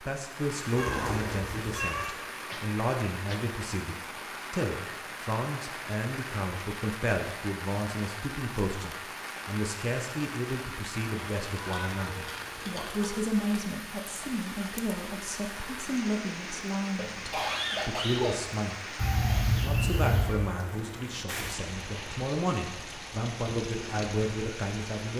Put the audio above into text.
classical slope on a gentle descent. Enlarging has been proceeded, till France and the Count were compelled to advance in a stooping posture, and were scarcely able to proceed abreast of one another. What was his amazement at seeing a girl of surpassing loveliness lying there. Peculiar smile. Not so bad for a man who is to be shot at 7 o'clock tomorrow morning. Rampal looked at Albert with a kind of